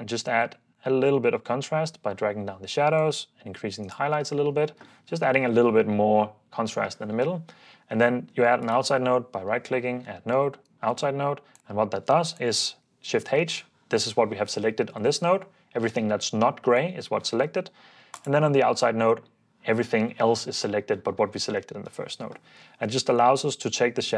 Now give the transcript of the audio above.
and just add a little bit of contrast by dragging down the shadows and increasing the highlights a little bit, just adding a little bit more contrast in the middle. And then you add an outside node by right-clicking, add node, outside node, and what that does is Shift H. This is what we have selected on this node. Everything that's not gray is what's selected. And then on the outside node, everything else is selected but what we selected in the first node. It just allows us to take the